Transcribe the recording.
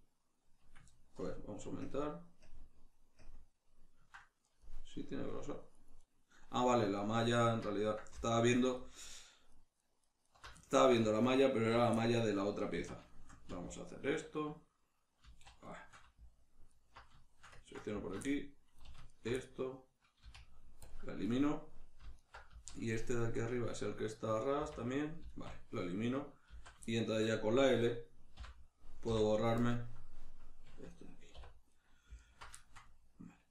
A ver, vamos a aumentar. Sí, tiene grosor. Ah, vale, la malla en realidad. Estaba viendo la malla, pero era la malla de la otra pieza. Vamos a hacer esto. Selecciono por aquí. Esto. Lo elimino. Y este de aquí arriba es el que está a ras también. Vale, lo elimino. Y entonces ya con la L puedo borrarme esto de aquí. Vale.